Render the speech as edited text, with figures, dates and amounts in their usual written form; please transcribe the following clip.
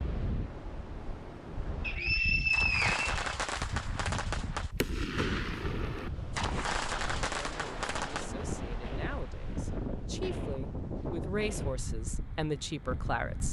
Associated nowadays, chiefly with racehorses and the cheaper clarets.